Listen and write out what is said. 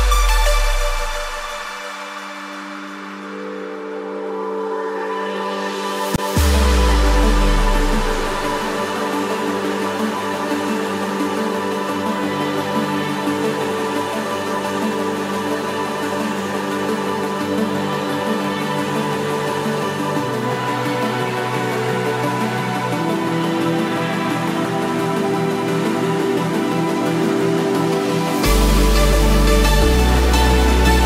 (no speech)